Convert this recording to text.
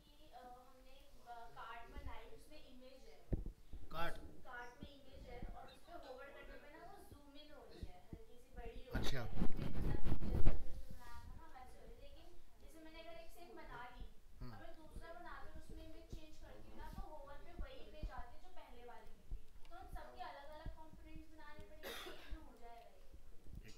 हमने कार्ड बनाई, उसमें इमेज है, कार्ड में इमेज है और उस पे होवर करने पे ना वो जूम इन हो रही है, हल्की सी बड़ी हो रही है। लेकिन जैसे मैंने अगर एक से एक बना ली, अगर दूसरा बनाकर उसमें इमेज चेंज करती हूँ ना, तो होवर पे वही इमेज आती है जो पहले वाली में थी। तो हम सबके अलग अलग कंपोनेंट्स बनाने पड़ेंगे, एक में हो जाएगा ये।